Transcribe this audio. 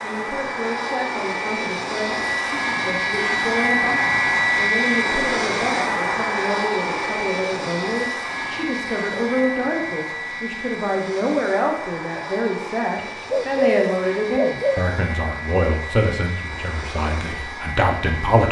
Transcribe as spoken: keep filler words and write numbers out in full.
And you put a close check on the front of the square, the blue square, and then you put it on the back, the Tony Only and the Tony Letters Only. She discovered overlooked articles, which could have arrived nowhere else than that very set, and they unloaded again. Americans aren't loyal citizens, whichever side they adopt in politics.